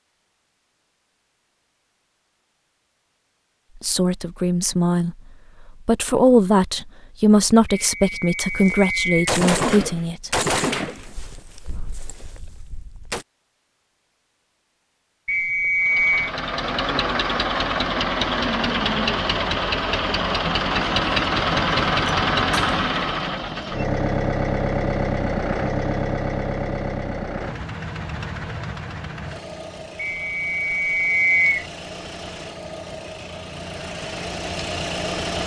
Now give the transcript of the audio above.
Sort of grim smile. But for all that, you must not expect me to congratulate you on quitting it.